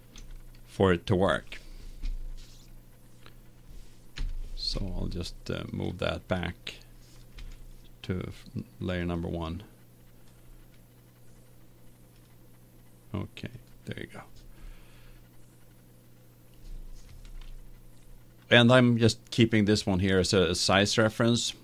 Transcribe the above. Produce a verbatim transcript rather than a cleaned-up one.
for it to work. So I'll just uh, move that back to layer number one. Okay, there you go. And I'm just keeping this one here as a, a size reference.